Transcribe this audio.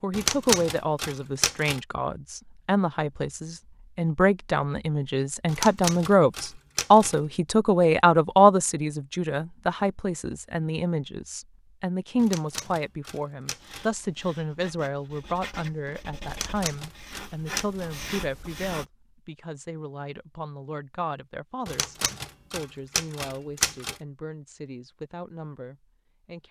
For he took away the altars of the strange gods, and the high places, and brake down the images, and cut down the groves. Also he took away out of all the cities of Judah the high places and the images. And the kingdom was quiet before him. Thus the children of Israel were brought under at that time, and the children of Judah prevailed, because they relied upon the Lord God of their fathers. Soldiers meanwhile wasted and burned cities without number, and